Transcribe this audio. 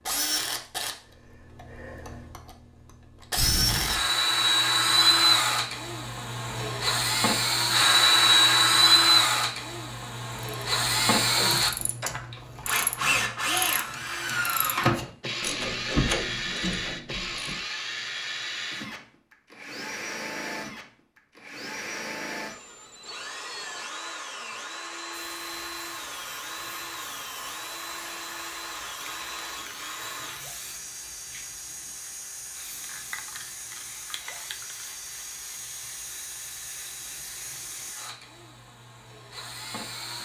(no speech)